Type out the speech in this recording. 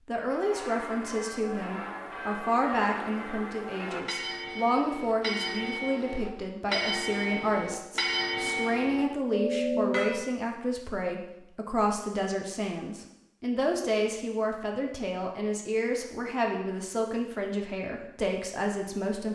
The earliest references to him are far back in the primitive ages, long before he was beautifully depicted by Assyrian artists, straining at the leash or racing after his prey across the desert sands. In those days, he wore a feathered tail, and his ears were heavy with a silken fringe of hair, stakes as its most